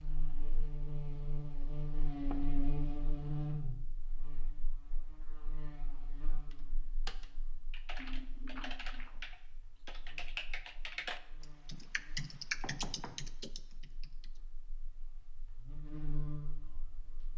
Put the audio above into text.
(no speech)